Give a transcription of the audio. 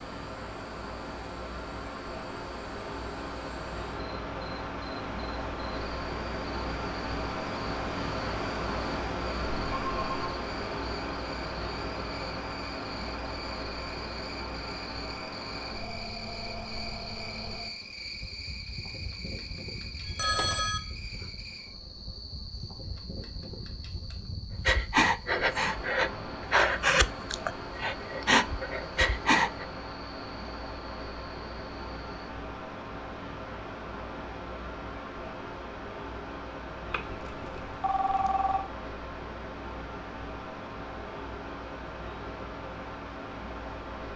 (no speech)